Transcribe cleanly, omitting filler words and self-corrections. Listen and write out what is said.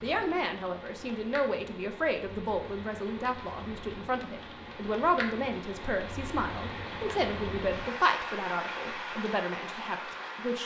The young man, however, seemed in no way to be afraid of the bold and resolute outlaw who stood in front of him, and when Robin demanded his purse, he smiled, and said it would be better to fight for that article, and the better man should have it, which